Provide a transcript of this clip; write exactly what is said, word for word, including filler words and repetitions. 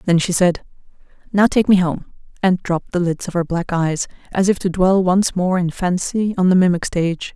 Then she said, "Now take me home," and dropped the lids of her black eyes, as if to dwell once more in fancy on the mimic stage.